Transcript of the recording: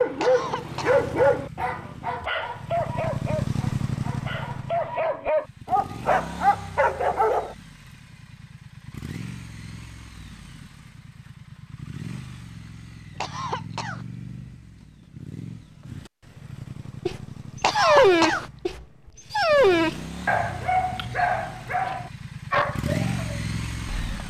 (no speech)